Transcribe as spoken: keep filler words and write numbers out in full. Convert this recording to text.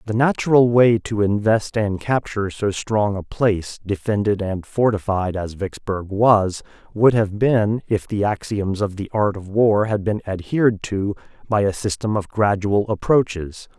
The natural way to invest and capture so strong a place, defended and fortified as Vicksburg was, would have been if the axioms of the art of war had been adhered to by a system of gradual approaches,